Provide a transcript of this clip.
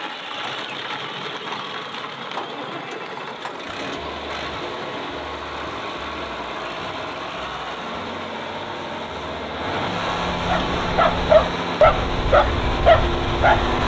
(no speech)